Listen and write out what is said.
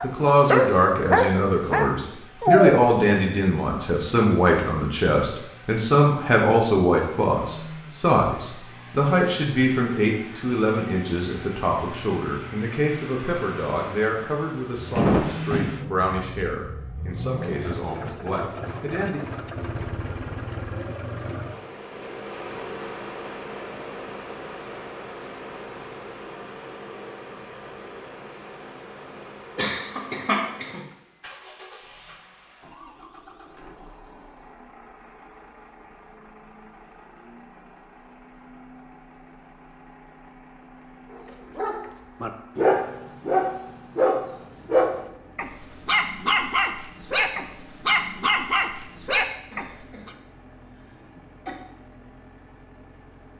The claws are dark as in other colors. Nearly all Dandy Dinmonts have some white on the chest, and some have also white claws. Size. The height should be from 8 to 11 inches at the top of shoulder. In the case of a pepper dog, they are covered with a soft, straight, brownish hair, in some cases almost black. A Dandy.